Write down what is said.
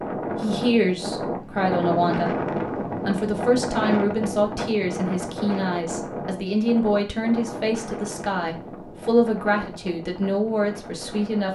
"He hears!" cried Onawandah, and for the first time Reuben saw tears in his keen eyes as the Indian boy turned his face to the sky, full of a gratitude that no words were sweet enough